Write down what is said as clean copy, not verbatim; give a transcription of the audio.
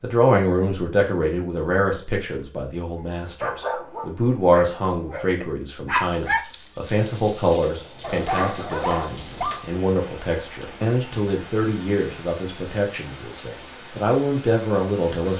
The drawing rooms were decorated with the rarest pictures by the old masters. The boudoirs hung with draperies from China, of fanciful colors, fantastic designs, and wonderful texture. I managed to live 30 years without this protection, as they say. But I will endeavor a little to illustrate